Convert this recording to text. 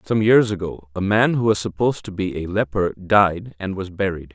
Some years ago, a man who was supposed to be a leper died and was buried.